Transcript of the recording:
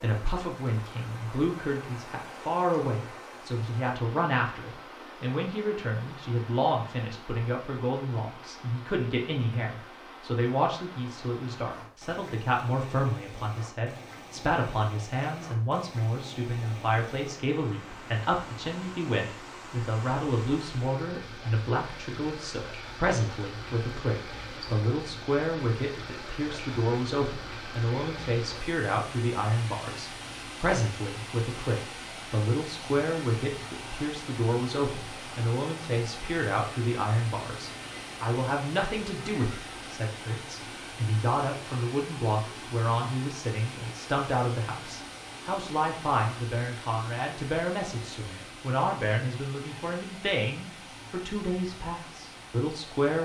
Then a puff of wind came and blew Curdken's hat far away, so he had to run after it, and when he returned she had long finished putting up her golden locks, and he couldn't get any hair. So they watched the geese till it was dark, settled the cap more firmly upon his head, spat upon his hands, and once more, stooping in the fireplace, gave a leap, and up the chimney he went, with a rattle of loose mortar and a black trickle of soot. Presently, with a click, the little square wicket that pierced the door was opened, and a woman's face peered out through the iron bars. Presently, with a click, the little square wicket that pierced the door was opened, and a woman's face peered out through the iron bars. "I will have nothing to do with it," said Fritz, and he got up from the wooden block whereon he was sitting and stumped out of the house. "How shall I find the Baron Conrad to bear a message to him, when our Baron has been looking for him in vain for 2 days past?" Little square